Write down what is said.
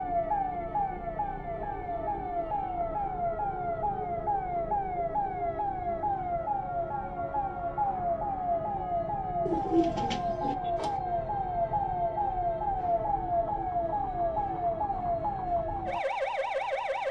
(no speech)